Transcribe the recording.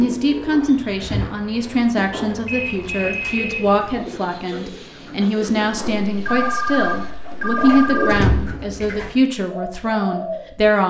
his deep concentration on these transactions of the future, Jude's walk had slackened, and he was now standing quite still, looking at the ground as though the future were thrown thereon